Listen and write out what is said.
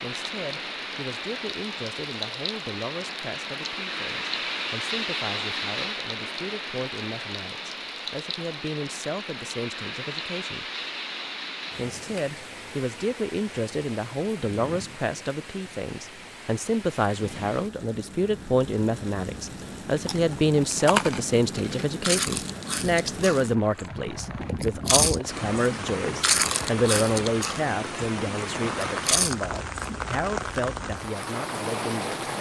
Instead, he was deeply interested in the whole Dolores test of equations, and sympathized with Harold at a disputed point in mathematics, as if he had been himself at the same stage of education. Instead, he was deeply interested in the whole Dolores quest of the key things, and sympathized with Harold on a disputed point in mathematics, as if he had been himself at the same stage of education. Next, there was the marketplace, with all its clamorous joys, and when a runaway cab came down the street like a cannonball, Harold felt that he had not lived in